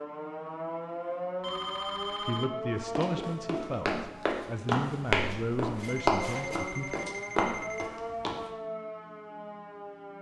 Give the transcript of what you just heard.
He looked the astonishment he felt as the younger man rose and motioned him to come.